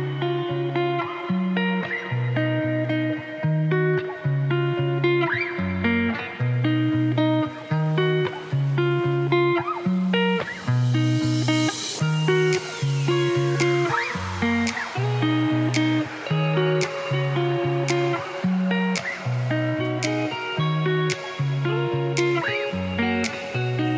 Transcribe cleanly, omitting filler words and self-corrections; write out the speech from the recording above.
(no speech)